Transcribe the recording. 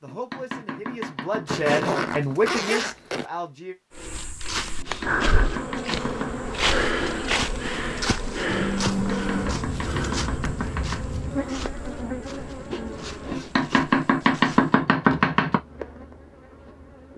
The hopeless and hideous bloodshed and wickedness of Algiers.